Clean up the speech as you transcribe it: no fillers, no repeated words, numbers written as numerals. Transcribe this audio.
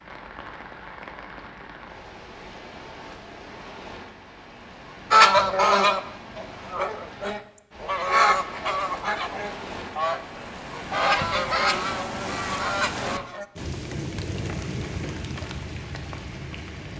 (no speech)